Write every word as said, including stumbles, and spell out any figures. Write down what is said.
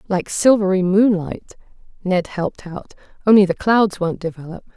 Like silvery moonlight. Ned helped out. Only the clouds won't develop.